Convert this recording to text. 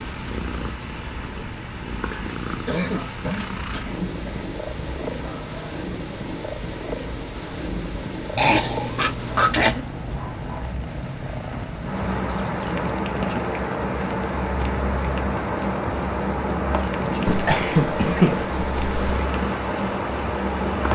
(no speech)